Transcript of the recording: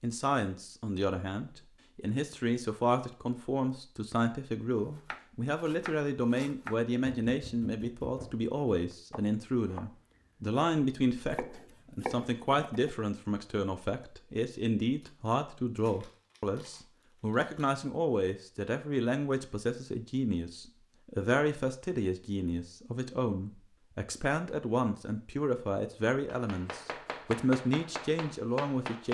In science, on the other hand, in history, so far as it conforms to scientific rule, we have a literary domain where the imagination may be thought to be always an intruder. The line between fact and something quite different from external fact is indeed hard to draw. We're recognizing always that every language possesses a genius, a very fastidious genius of its own. Expand at once and purify its very elements, which must needs change along with the change